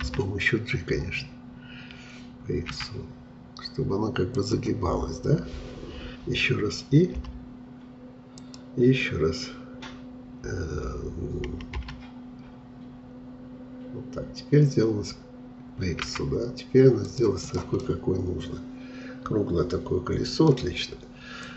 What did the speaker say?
С помощью G, конечно. По X. Чтобы она как бы загибалась, да? Еще раз И еще раз. Вот так. Теперь сделалось по X, да? Теперь она сделалась такой, какой нужно. Круглое такое колесо, отлично.